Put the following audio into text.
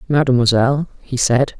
"Mademoiselle," he said,